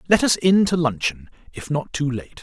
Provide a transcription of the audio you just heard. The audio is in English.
Let us in to luncheon, if not too late.